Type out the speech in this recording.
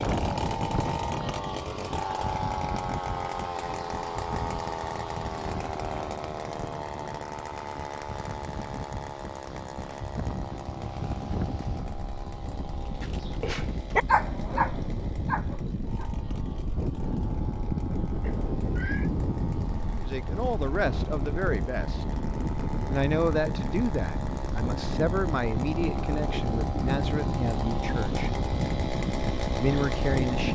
Music and all the rest of the very best. And I know that to do that, I must sever my immediate connection with Nazareth Avenue Church. Men were carrying the